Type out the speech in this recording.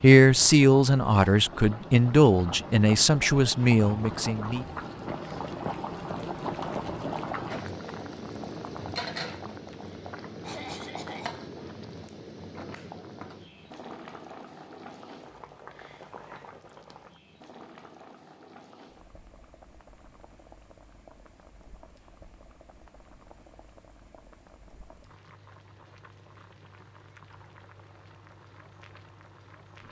Here seals and otters could indulge in a sumptuous meal mixing meat.